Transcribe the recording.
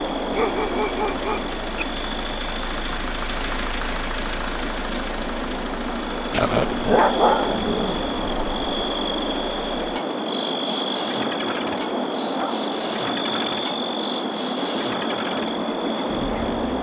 (no speech)